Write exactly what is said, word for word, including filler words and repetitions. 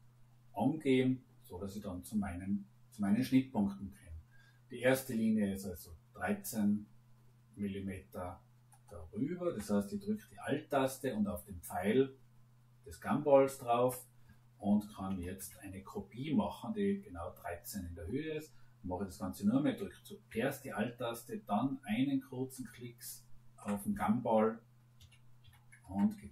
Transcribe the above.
angeben, so dass ich dann zu meinen, zu meinen Schnittpunkten komme. Die erste Linie ist also dreizehn Millimeter darüber, das heißt, ich drücke die Alt-Taste und auf den Pfeil des Gumballs drauf und kann jetzt eine Kopie machen, die genau dreizehn in der Höhe ist. Mache das Ganze nur mehr, drücke zuerst die Alt-Taste, dann einen kurzen Klick auf den Gumball und